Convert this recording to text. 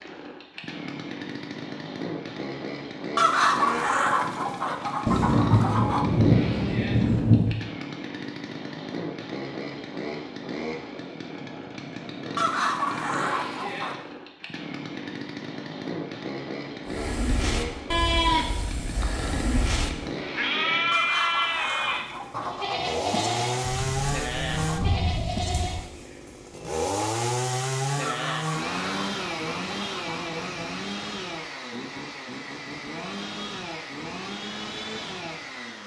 (no speech)